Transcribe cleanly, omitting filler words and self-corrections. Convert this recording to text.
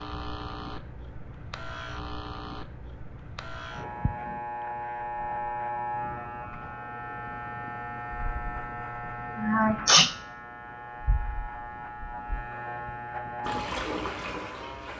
(no speech)